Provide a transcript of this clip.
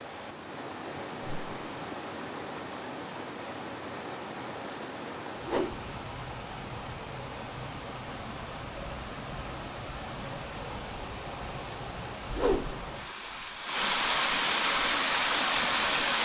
(no speech)